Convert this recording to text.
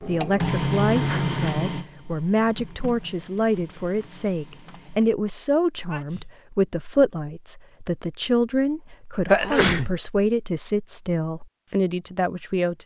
The electric lights, it said, were magic torches lighted for its sake, and it was so charmed with the footlights that the children could hardly persuade it to sit still. Affinity to that which we owe to